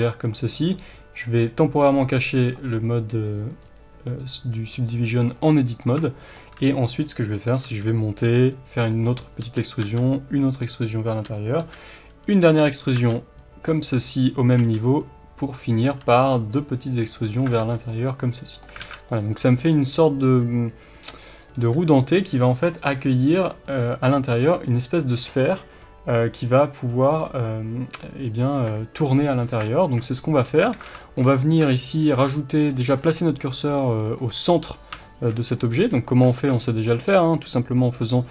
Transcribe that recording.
comme ceci. Je vais temporairement cacher le mode du Subdivision en Edit Mode. Et ensuite, ce que je vais faire, c'est que je vais monter, faire une autre petite extrusion, une autre extrusion vers l'intérieur, une dernière extrusion comme ceci au même niveau, pour finir par 2 petites extrusions vers l'intérieur comme ceci. Voilà, donc ça me fait une sorte de roue dentée qui va en fait accueillir à l'intérieur une espèce de sphère qui va pouvoir tourner à l'intérieur. Donc c'est ce qu'on va faire. On va venir ici rajouter, déjà placer notre curseur au centre de cet objet. Donc comment on fait? On sait déjà le faire, hein, tout simplement en faisant